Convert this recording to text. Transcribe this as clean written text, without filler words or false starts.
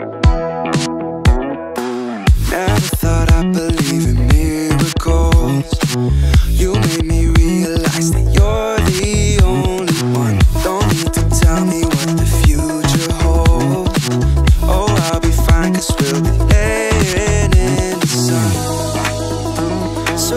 Never thought I'd believe in miracles. You made me realize that you're the only one. Don't need to tell me what the future holds. Oh, I'll be fine, 'cause we'll be laying in the sun.